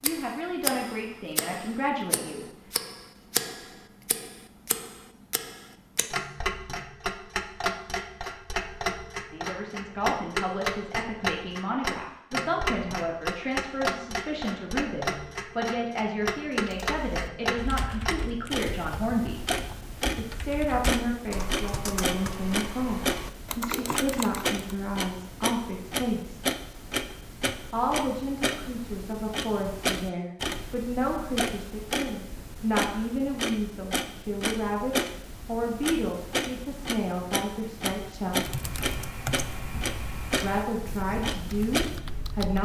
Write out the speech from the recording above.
You have really done a great thing, and I congratulate you. Ever since Galton published his epic-making monograph. The thumbprint, however, transfers suspicion to Reuben, but yet, as your theory makes evident, it is not completely clear John Hornby. It stared up in her face like a little thing of gold, and she could not keep her eyes off its face. All the gentle creatures of the forest were there, but no creatures that could, not even a weasel, kill a rabbit, or a beetle keep the snails out of their striped shell. Rather tried to do, had not